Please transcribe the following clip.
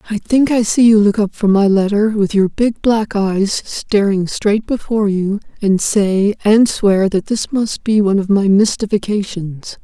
I think I see you look up from my letter with your big black eyes staring straight before you and say and swear that this must be one of my mystifications.